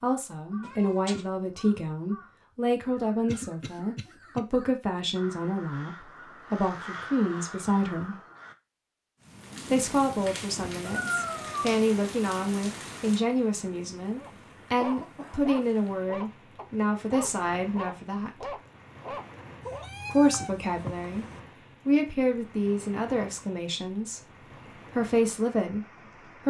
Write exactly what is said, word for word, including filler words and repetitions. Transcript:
Elsa, in a white velvet tea gown, lay curled up on the sofa, a book of fashions on her lap, a box of creams beside her. They squabbled for some minutes, Fanny looking on with ingenuous amusement, and putting in a word, now for this side, now for that. Coarse vocabulary reappeared with these and other exclamations, her face livid,